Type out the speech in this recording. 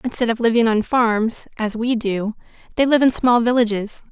Instead of living on farms, as we do, they live in small villages.